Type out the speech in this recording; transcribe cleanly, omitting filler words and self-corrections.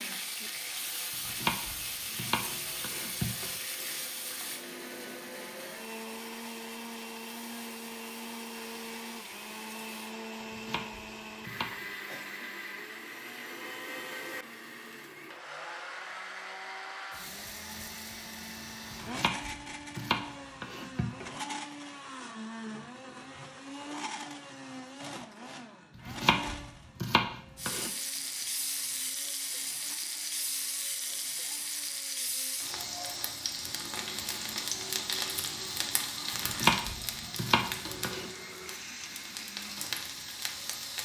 (no speech)